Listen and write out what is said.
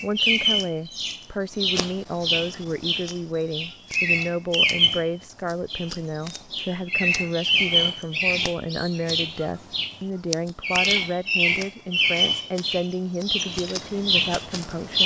Once in Calais, Percy would meet all those who were eagerly waiting for the noble and brave Scarlet Pimpernel, who had come to rescue them from horrible and unmerited death. The daring plotter red-handed in France, and sending him to the guillotine without compunction.